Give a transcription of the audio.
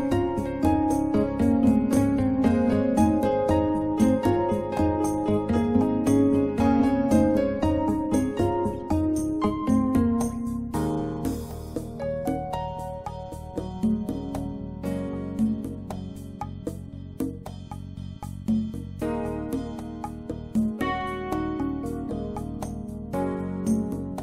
(no speech)